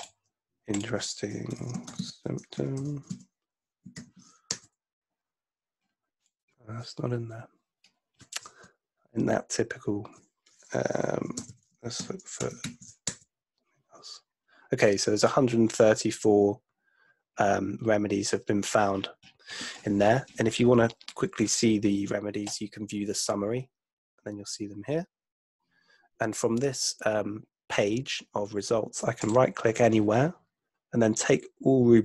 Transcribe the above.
interesting symptom. That's not in there. In that typical, let's look for else. Okay, so there's 134 remedies have been found in there. And if you want to quickly see the remedies, you can view the summary, and then you'll see them here. And from this page of results, I can right click anywhere and then take all